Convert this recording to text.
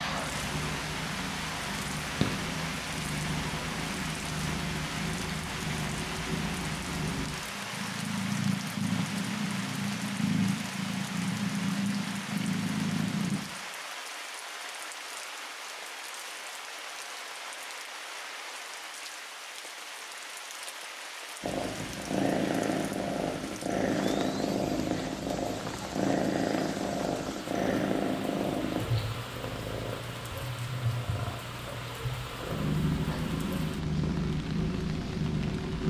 (no speech)